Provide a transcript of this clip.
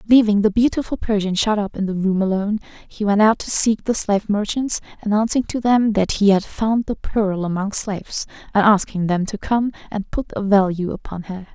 Leaving the beautiful Persian shut up in the room alone, he went out to seek the slave merchants, announcing to them that he had found the pearl among slaves, and asking them to come and put a value upon her.